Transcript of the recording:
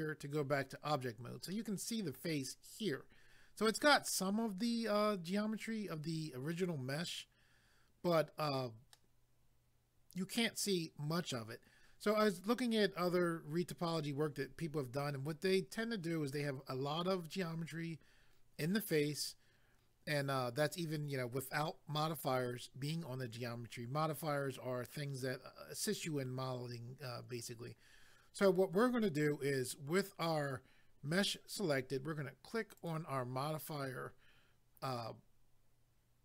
to go back to object mode. So you can see the face here. So it's got some of the geometry of the original mesh, but you can't see much of it. So I was looking at other retopology work that people have done, and what they tend to do is they have a lot of geometry in the face, and that's even, you know, without modifiers being on the geometry. Modifiers are things that assist you in modeling, basically. So what we're going to do is, with our mesh selected, we're going to click on our modifier